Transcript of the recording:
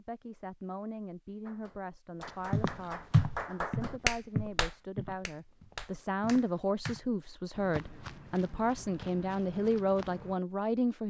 Becky sat moaning and beating her breast on the fireless hearth, and the sympathizing neighbours stood about her. The sound of a horse's hoofs was heard, and the parson came down the hilly road like one riding for